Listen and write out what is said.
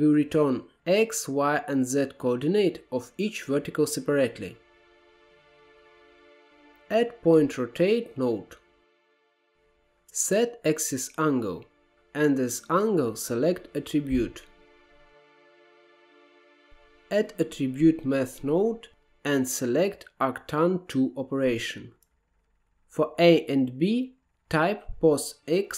we return x, y and z coordinate of each vertical separately. At point rotate, note: set axis angle, and as angle select attribute. At attribute math node and select arctan2 operation. For A and B, type pos x